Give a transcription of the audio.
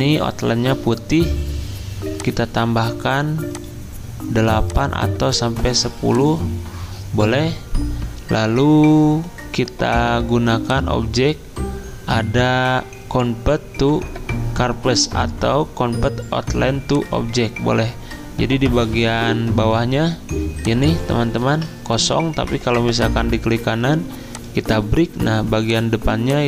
Ini outline-nya putih, kita tambahkan 8 atau sampai 10 boleh. Lalu kita gunakan objek ada convert to carplus atau convert outline to object boleh. Jadi di bagian bawahnya ini teman-teman kosong, tapi kalau misalkan diklik kanan kita break, nah bagian depannya